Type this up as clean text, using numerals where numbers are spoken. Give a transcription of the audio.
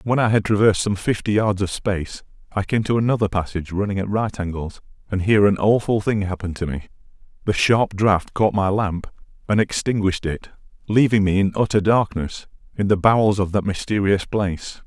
When I had traversed some 50 yards of space, I came to another passage running at right angles, and here an awful thing happened to me. The sharp draught caught my lamp and extinguished it, leaving me in utter darkness, in the bowels of that mysterious place.